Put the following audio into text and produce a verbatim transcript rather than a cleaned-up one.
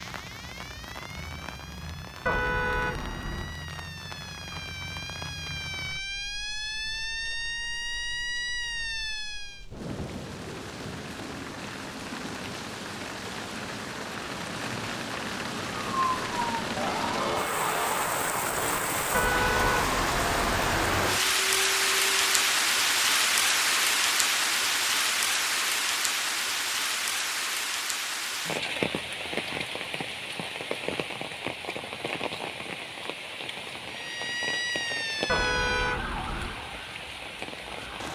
(no speech)